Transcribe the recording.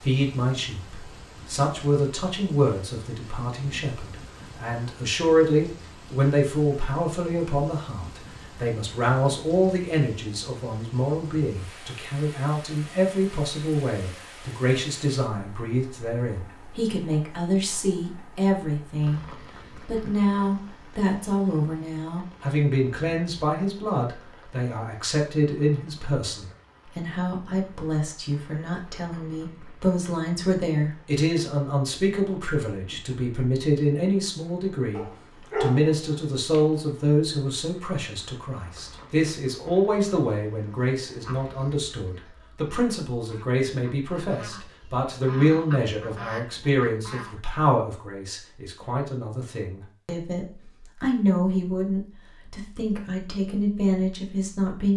"Feed my sheep." Such were the touching words of the departing shepherd, and assuredly, when they fall powerfully upon the heart, they must rouse all the energies of one's moral being to carry out in every possible way the gracious desire breathed therein. He could make others see everything, but now that's all over now. Having been cleansed by his blood, they are accepted in his person. And how I blessed you for not telling me those lines were there. It is an unspeakable privilege to be permitted in any small degree to minister to the souls of those who are so precious to Christ. This is always the way when grace is not understood. The principles of grace may be professed, but the real measure of our experience of the power of grace is quite another thing. I know he wouldn't. To think I'd taken advantage of his not being